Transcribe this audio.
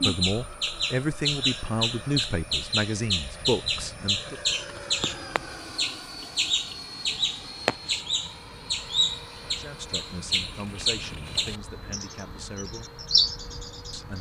Furthermore, everything will be piled with newspapers, magazines, books, and... abstractness in conversation, things that handicap the cerebral, and